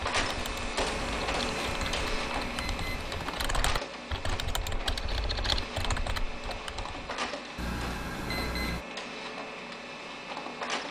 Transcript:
(no speech)